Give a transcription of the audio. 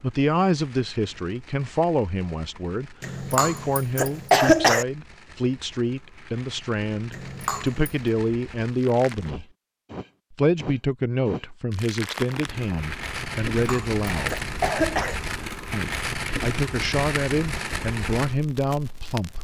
but the eyes of this history can follow him westward by Cornhill, Cheapside, Fleet Street, and the Strand, to Piccadilly and the Albany. Fledgeby took a note from his extended hand and read it aloud. I took a shot at him and brought him down plump.